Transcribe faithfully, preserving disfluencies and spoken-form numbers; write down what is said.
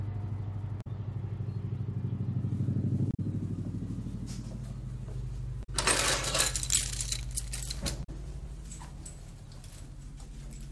(no speech)